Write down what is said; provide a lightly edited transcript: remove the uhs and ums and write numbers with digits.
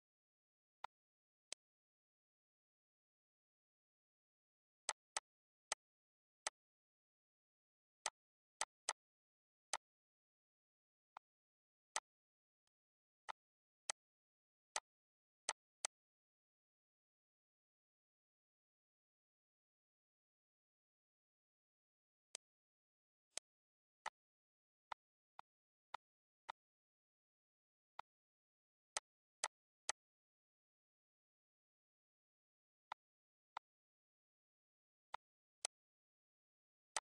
(no speech)